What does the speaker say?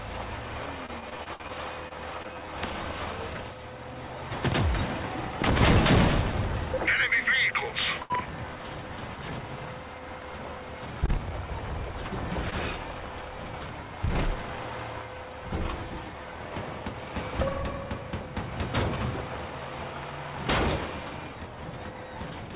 (no speech)